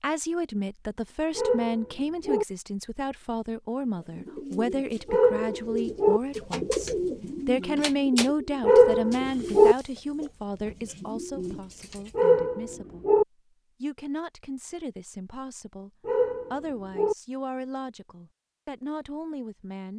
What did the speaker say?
As you admit that the first man came into existence without father or mother, whether it be gradually or at once, there can remain no doubt that a man without a human father is also possible and admissible. You cannot consider this impossible, otherwise you are illogical. That not only with man,